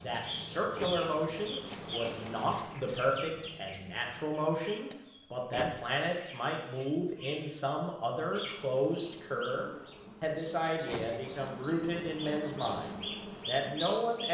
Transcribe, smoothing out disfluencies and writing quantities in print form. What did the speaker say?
That circular motion was not the perfect and natural motion, but that planets might move in some other closed curve had this idea become rooted in men's minds that no one